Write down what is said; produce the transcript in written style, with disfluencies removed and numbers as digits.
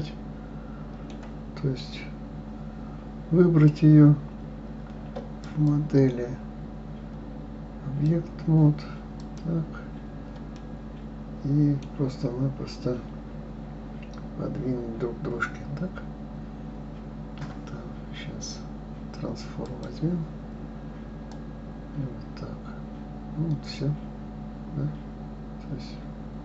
То есть выбрать ее в модели. Объект мод. Так. И просто-напросто подвинуть друг к дружке. Так. Сейчас трансформ возьмем. И вот так. Ну, вот все. Да? То есть